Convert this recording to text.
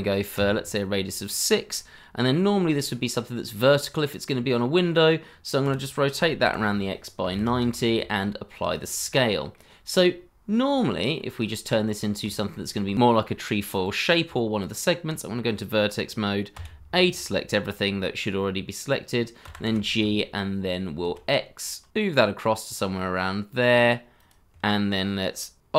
go for, let's say, a radius of 6, and then normally this would be something that's vertical if it's going to be on a window, so I'm going to just rotate that around the X by 90 and apply the scale. So normally, if we just turn this into something that's going to be more like a trefoil shape or one of the segments, I want to go into vertex mode, A to select everything that should already be selected, then G, and then we'll X, move that across to somewhere around there, and then let's